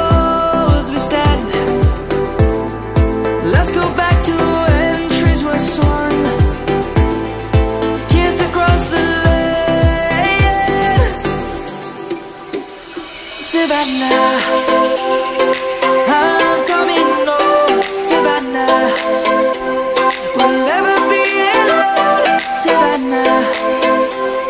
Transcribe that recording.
We stand. Let's go back to when trees were swung, kids across the lane. Savannah, I'm coming home. Savannah, we'll never be alone. Savannah.